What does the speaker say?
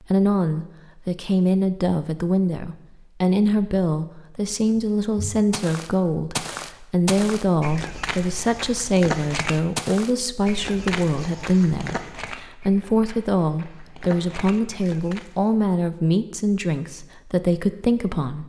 and anon there came in a dove at the window, and in her bill there seemed a little censer of gold, and therewithal there was such a savour as though all the spicery of the world had been there. And forthwithal there was upon the table all manner of meats and drinks that they could think upon.